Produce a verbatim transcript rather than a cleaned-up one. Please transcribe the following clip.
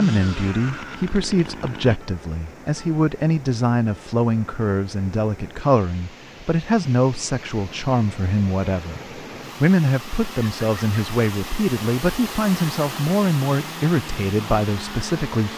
Feminine beauty he perceives objectively, as he would any design of flowing curves and delicate coloring, but it has no sexual charm for him whatever. Women have put themselves in his way repeatedly, but he finds himself more and more irritated by their specifically